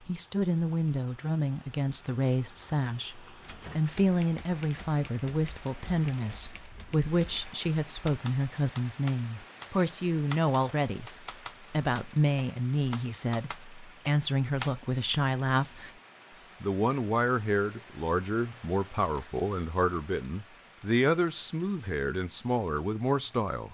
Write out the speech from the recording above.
He stood in the window, drumming against the raised sash, and feeling in every fibre the wistful tenderness with which she had spoken her cousin's name. "Of course you know already about May and me," he said, answering her look with a shy laugh. The one wire-haired, larger, more powerful, and harder bitten. The other smooth-haired and smaller, with more style.